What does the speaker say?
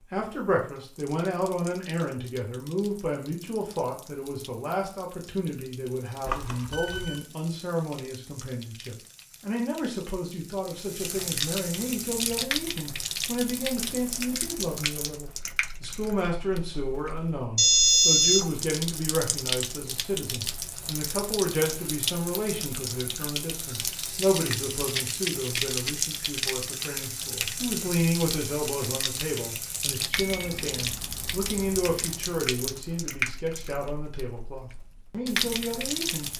After breakfast, they went out on an errand together, moved by a mutual thought that it was the last opportunity they would have of indulging in unceremonious companionship. "And I never supposed you thought of such a thing as marrying me till the other evening, when I began to fancy you did love me a little." The schoolmaster and Sue were unknown, though Jude was getting to be recognized as a citizen, and the couple were judged to be some relations of his from a distance. Nobody supposing Sue to have been a recent pupil at the training school. He was leaning with his elbows on the table and his chin on his hand, looking into a futurity which seemed to be sketched out on the tablecloth. "Me till the other evening,